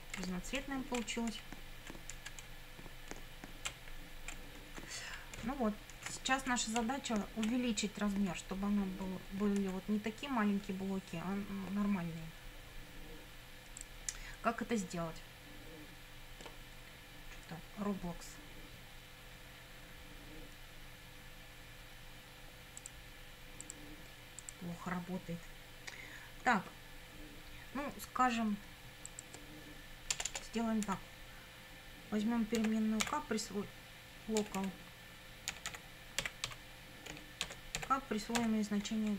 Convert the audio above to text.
Разноцветная получилась. Ну вот, сейчас наша задача увеличить размер, чтобы оно были вот не такие маленькие блоки, а нормальные. Как это сделать? Что-то Roblox. Плохо работает. Так, ну, скажем, сделаем так. Возьмем переменную k, присвоим local k, присвоим ей значение